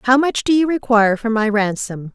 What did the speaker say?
How much do you require for my ransom?